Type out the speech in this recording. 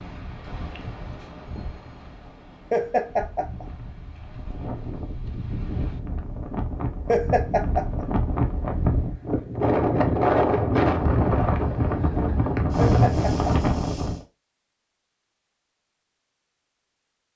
(no speech)